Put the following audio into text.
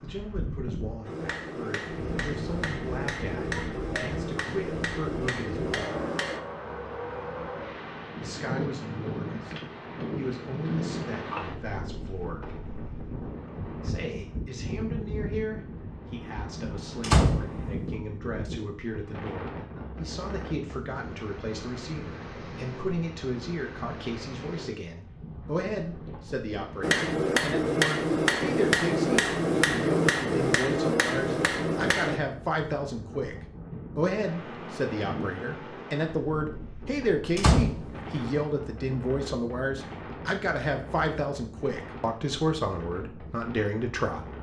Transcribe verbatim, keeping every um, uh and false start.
The gentleman put his wallet back first, as if someone laughed at him, and cast a quick, hurt look at his wallet. The sky was enormous. He was only a speck on the vast floor. "Say, is Hamden near here?" he asked of a slim woman in a gingham dress who appeared at the door. He saw that he had forgotten to replace the receiver, and putting it to his ear caught Casey's voice again. "Go ahead," said the operator, and at the word, "Hey there, Casey," "I've got to have five thousand quick." "Go ahead," said the operator, and at the word, "Hey there, Casey," he yelled at the dim voice on the wires, "I've got to have five thousand quick." Walked his horse onward, not daring to trot.